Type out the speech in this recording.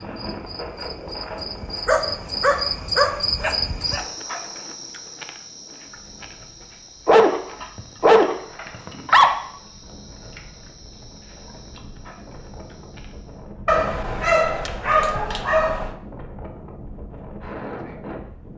(no speech)